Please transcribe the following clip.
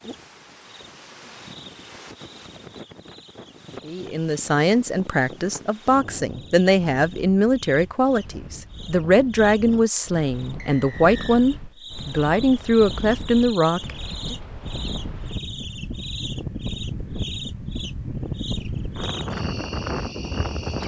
in the science and practice of boxing than they have in military qualities. The red dragon was slain, and the white one, gliding through a cleft in the rock,